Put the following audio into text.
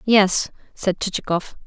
"Yes," said Chichikov.